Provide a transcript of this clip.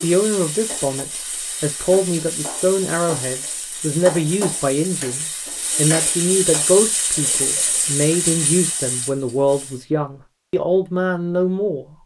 The owner of this bonnet has told me that the stone arrowhead was never used by Indians, and that he knew that ghost people made and used them when the world was young. The old man no more.